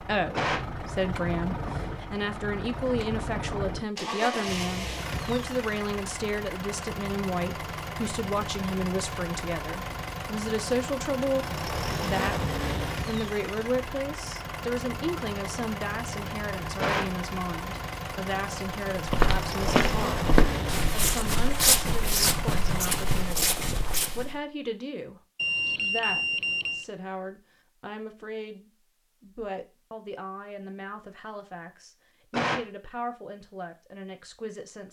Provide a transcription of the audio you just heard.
"Oh," said Graham, and after an equally ineffectual attempt at the other man, went to the railing and stared at the distant men in white, who stood watching him and whispering together. Was it a social trouble, that, in the great Roadway place? There was an inkling of some vast inheritance already in his mind, a vast inheritance perhaps missing on, of some unprecedented importance and opportunity. What had he to do? "That," said Howard, "I'm afraid, but..." All the eye and the mouth of Halifax indicated a powerful intellect and an exquisite sense